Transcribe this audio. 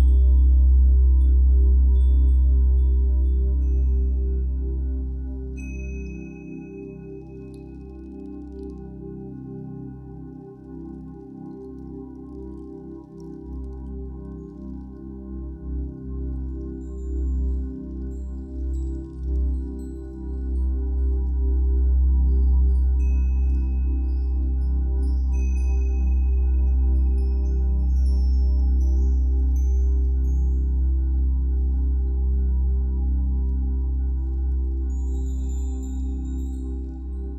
(no speech)